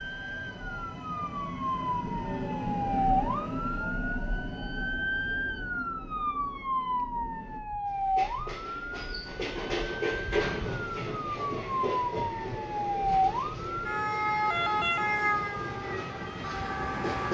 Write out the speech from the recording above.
(no speech)